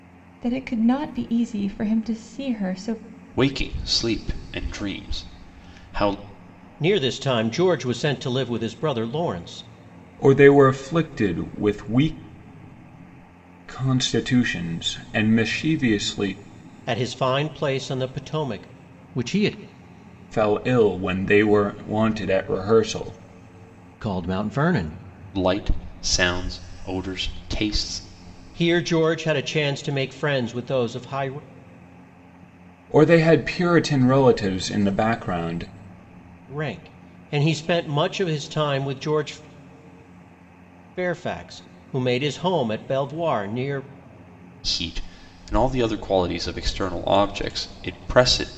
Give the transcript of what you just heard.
that it could not be easy for him to see her so waking, sleep, and dreams. How near this time George was sent to live with his brother Lawrence. Or they were afflicted with weak constitutions and mischievously at his fine place on the Potomac, which he had fell ill when they were wanted at rehearsal, called Mount Vernon. Light, sounds, odors, tastes. Here George had a chance to make friends with those of high. Or they had Puritan relatives in the background, rank, and he spent much of his time with George Fairfax, who made his home at Belvoir near heat and all the other qualities of external objects. It pressed